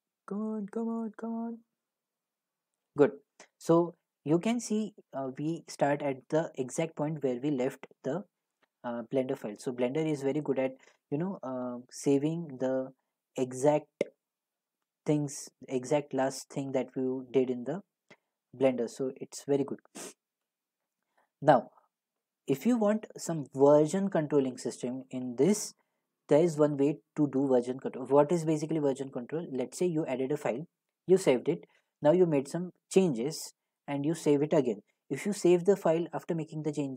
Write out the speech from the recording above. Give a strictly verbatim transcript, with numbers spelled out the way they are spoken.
Come on, come on, come on. Good. So you can see uh, we start at the exact point where we left the uh, Blender file. So Blender is very good at, you know, uh, saving the exact things, exact last thing that we did in the Blender. So it's very good. Now, if you want some version controlling system in this, there is one way to do version control. What is basically version control? Let's say you added a file, you saved it, now you made some changes and you save it again. If you save the file after making the change